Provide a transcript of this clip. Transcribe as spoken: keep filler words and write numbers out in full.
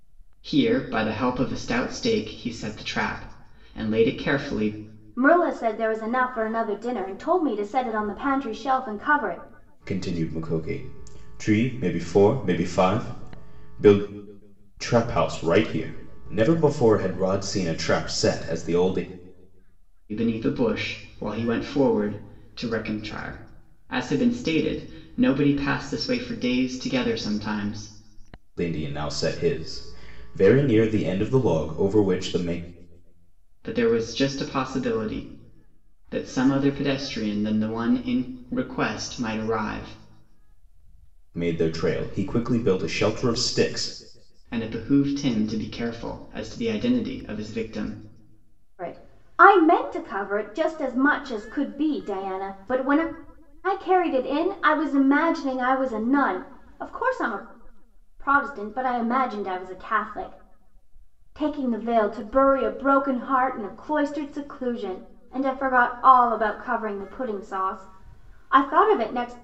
Here, by the help of a stout stake, he set the trap, and laid it carefully. Marilla said there was enough for another dinner and told me to set it on the pantry shelf and cover it, continued Mukoki. Three, maybe four, maybe five. Build trap house right here. Never before had Rod seen a trap set as the old beneath a bush while he went forward to reconnoiter. As had been stated, nobody passed this way for days together sometimes. The Indian now set his, very near the end of the log over which the make. But there was just a possibility that some other pedestrian than the one in request might arrive. Made their trail, he quickly built a shelter of sticks, and it behooved him to be careful as to the identity of his victim. Right. I meant to cover it just as much as could be, Diana, but when I carried it in, I was imagining I was a nun. Of course I'm a Protestant, but I imagined I was a Catholic, taking the veil to bury a broken heart in a cloistered seclusion, and I forgot all about covering the pudding sauce. I thought of it next